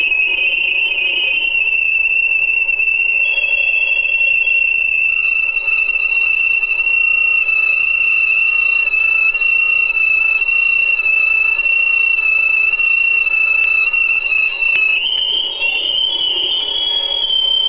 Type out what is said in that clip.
(no speech)